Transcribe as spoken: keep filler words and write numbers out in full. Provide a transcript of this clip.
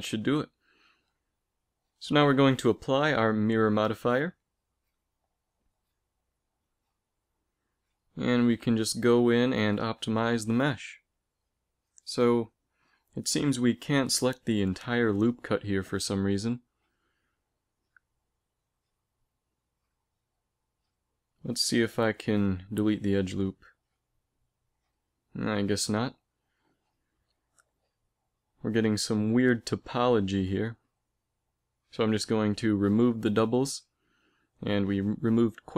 should do it. So now we're going to apply our mirror modifier. And we can just go in and optimize the mesh. So it seems we can't select the entire loop cut here for some reason. Let's see if I can delete the edge loop. I guess not. We're getting some weird topology here. So I'm just going to remove the doubles, and we removed